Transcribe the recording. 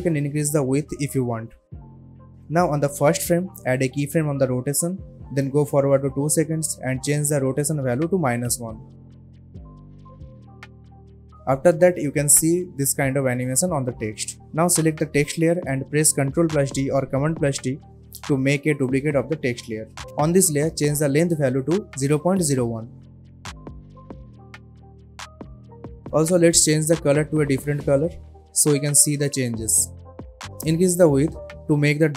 You can increase the width if you want. Now on the first frame, add a keyframe on the rotation, then go forward to 2 seconds and change the rotation value to -1. After that, you can see this kind of animation on the text. Now select the text layer and press Ctrl+D or Command+T to make a duplicate of the text layer. On this layer, change the length value to 0.01. Also, let's change the color to a different color so you can see the changes. Increase the width to make the